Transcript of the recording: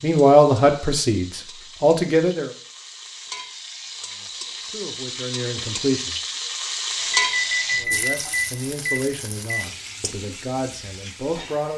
Meanwhile, the hunt proceeds. Altogether, there are 2 of which are nearing completion. The rest and the insulation is on. It was a godsend, and both brought